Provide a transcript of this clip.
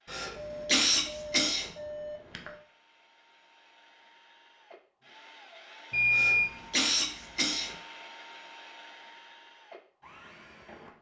(no speech)